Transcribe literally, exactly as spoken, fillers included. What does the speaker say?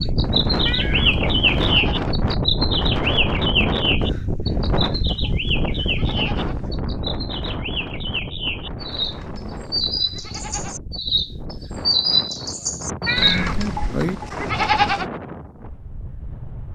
Right?